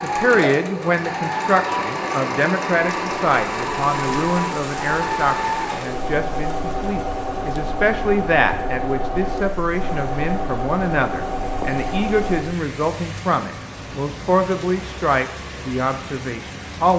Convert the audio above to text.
The period when the construction of democratic society upon the ruins of an aristocracy has just been completed is especially that at which this separation of men from one another, and the egotism resulting from it, most forcibly strike the observation.